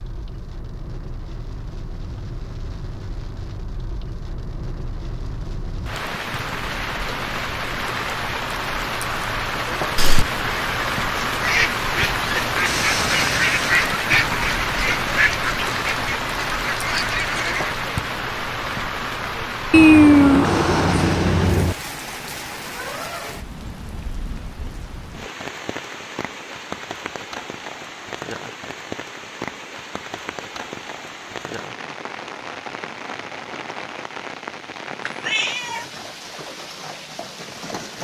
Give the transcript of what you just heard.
(no speech)